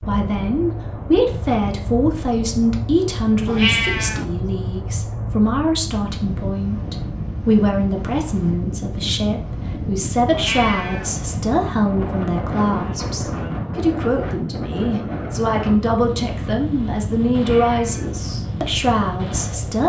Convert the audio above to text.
Why then, we had fared 4,860 leagues from our starting point. We were in the presence of a ship whose severed shrouds still hung from their clasps. Could you quote them to me, so I can double-check them as the need arises? Shrouds still